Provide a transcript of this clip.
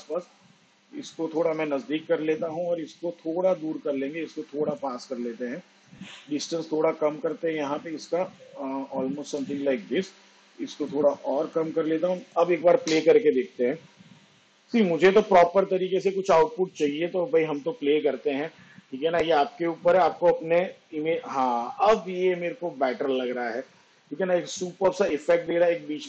बस इसको थोड़ा मैं नजदीक कर लेता हूं और इसको थोड़ा दूर कर लेंगे, इसको थोड़ा पास कर लेते हैं, डिस्टेंस थोड़ा कम करते हैं यहाँ पे इसका, ऑलमोस्ट समथिंग लाइक दिस। इसको थोड़ा और कम कर लेता हूँ। अब एक बार प्ले करके देखते हैं। सी मुझे तो प्रॉपर तरीके से कुछ आउटपुट चाहिए, तो भाई हम तो प्ले करते हैं, ठीक है ना। ये आपके ऊपर है, आपको अपने इमेज, हाँ अब ये मेरे को बेटर लग रहा है, ठीक है ना। एक सुपर सा इफेक्ट दे रहा है, एक बीच